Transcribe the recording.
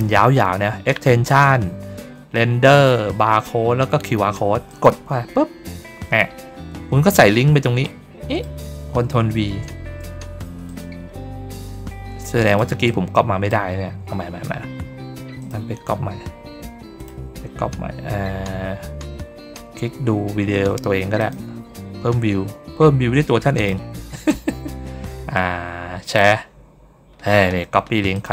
ยาวอย่างเนี่ย extension render barcode แล้วก็ QR code กดไปปุ๊บคุณก็ใส่ลิงก์ไปตรงนี้Ctrl V แสดงว่าตะกี้ผมก๊อปมาไม่ได้เนี่ยทำไมมันไปก๊อปใหม่คลิกดูวิดีโอตัวเองก็ได้เพิ่มวิวด้วยตัวท่านเองแชร์นี่ copy link